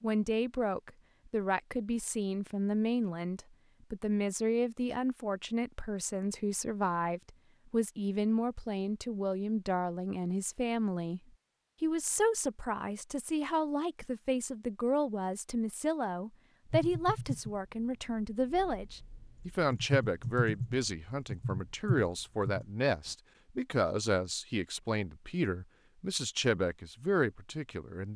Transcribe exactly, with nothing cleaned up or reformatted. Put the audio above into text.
When day broke, the wreck could be seen from the mainland, but the misery of the unfortunate persons who survived was even more plain to William Darling and his family. He was so surprised to see how like the face of the girl was to Massillo that he left his work and returned to the village. He found Chebec very busy hunting for materials for that nest because, as he explained to Peter, Missus Chebec is very particular and